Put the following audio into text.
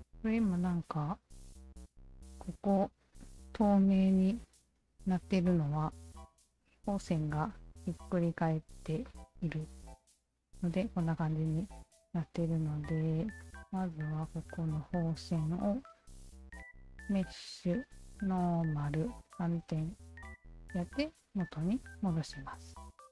これ今なんかここ透明になってるのは光線がひっくり返っているのでこんな感じになってるので、まずはここの放線をメッシュノーマル3点やって元に戻します。